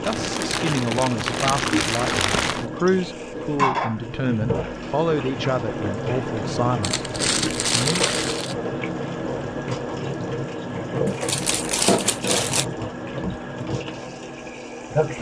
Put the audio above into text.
just skimming along as fast as lightning. The crews, cool and determined, followed each other in awful silence. Okay.